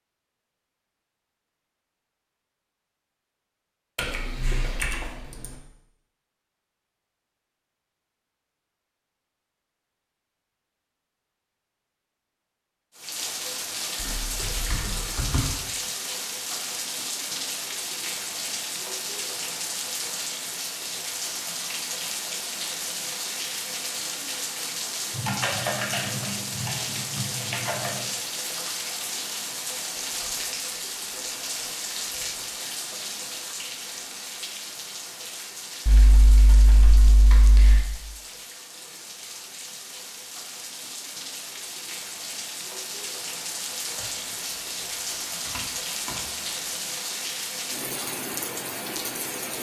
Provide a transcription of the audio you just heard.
(no speech)